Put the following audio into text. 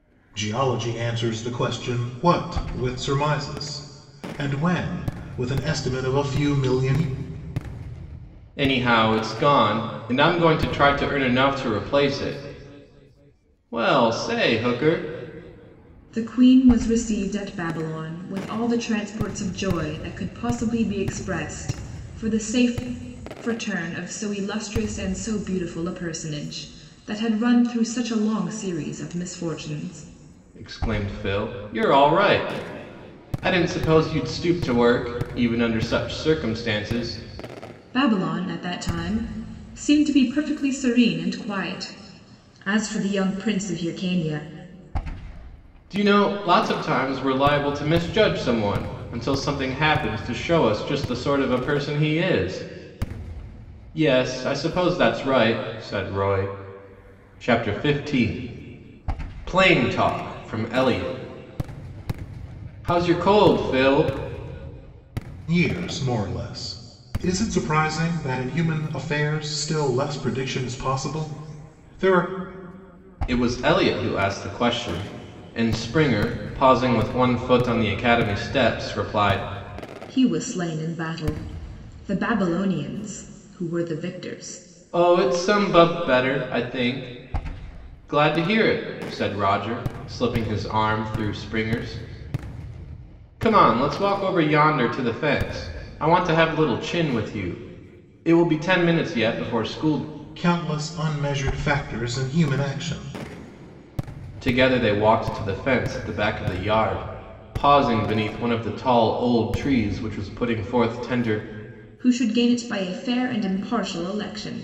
Geology answers the question what with surmises, and when with an estimate of a few million. Anyhow, it's gone, and I'm going to try to earn enough to replace it. Well, say, Hooker. The Queen was received at Babylon with all the transports of joy that could possibly be expressed for the safe return of so illustrious and so beautiful a personage that had run through such a long series of misfortunes. Exclaimed Phil. You're all right. I didn't suppose you'd stoop to work, even under such circumstances. Babylon, at that time, seemed to be perfectly serene and quiet. As for the young prince of Hyrcania... Do you know, lots of times we're liable to misjudge someone until something happens to show us just the sort of a person he is. Yes, I suppose that's right, said Roy. Chapter 15. Plain Talk from Elliot. How's your cold, Phil? Years, more or less. Is it surprising that in human affairs still less prediction is possible? It was Elliot who asked the question, and Springer, pausing with one foot on the academy steps, replied, He was slain in battle. The Babylonians, who were the victors. Oh, it's some bub better, I think. Glad to hear it, said Roger, slipping his arm through Springer's. Come on, let's walk over yonder to the fence. I want to have a little chin with you. It will be 10 minutes yet before school. Countless unmeasured factors in human action. Together they walked to the fence at the back of the yard, pausing beneath one of the tall old trees which was putting forth tender, Who should gain it by a fair and impartial election.